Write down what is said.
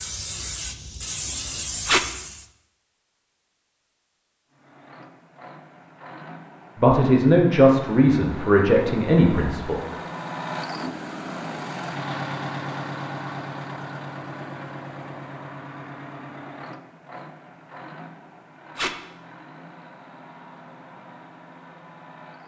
But it is no just reason for rejecting any principle.